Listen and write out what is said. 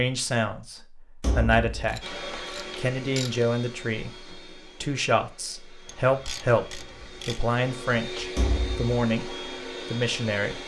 Strange sounds. A night attack. Kennedy and Joe in the tree. 2 shots. Help, help. A blind French. The morning. The missionary.